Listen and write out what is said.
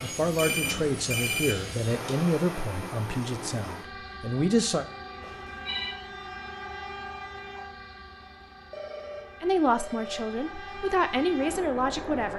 a far larger trade center here than at any other point on Puget Sound, and we decided... And they lost more children, without any reason or logic whatever.